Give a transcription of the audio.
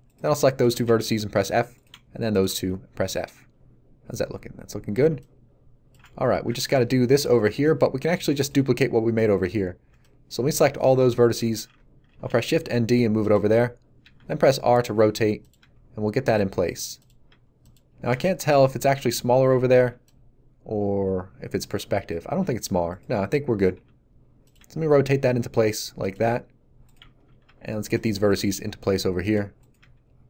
Then I'll select those two vertices and press F, and then those two, press F. How's that looking? That's looking good. Alright, we just got to do this over here, but we can actually just duplicate what we made over here. So let me select all those vertices. I'll press Shift and D and move it over there. Then press R to rotate, and we'll get that in place. Now I can't tell if it's actually smaller over there, or if it's perspective. I don't think it's smaller. No, I think we're good. So let me rotate that into place like that. And let's get these vertices into place over here.